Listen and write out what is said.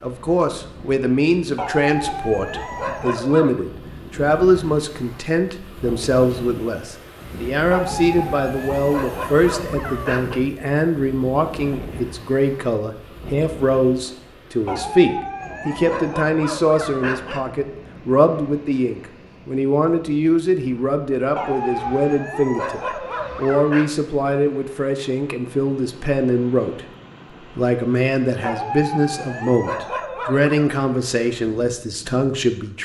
Of course, where the means of transport is limited, travelers must content themselves with less. The Arab seated by the well looked first at the donkey and, remarking its gray color, half rose to his feet. He kept a tiny saucer in his pocket, rubbed with the ink. When he wanted to use it, he rubbed it up with his wetted fingertip, or resupplied it with fresh ink and filled his pen and wrote, like a man that has business of moment, dreading conversation lest his tongue should be